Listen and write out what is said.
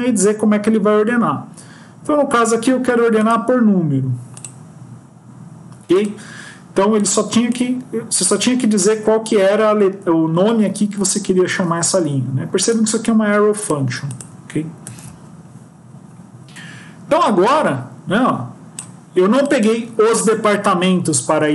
e dizer como é que ele vai ordenar. Então, no caso aqui, eu quero ordenar por número. Ok? Então, você só tinha que dizer qual que era o nome aqui que você queria chamar essa linha. Né? Percebam que isso aqui é uma arrow function. Okay? Então, agora, né, ó, eu não peguei os departamentos para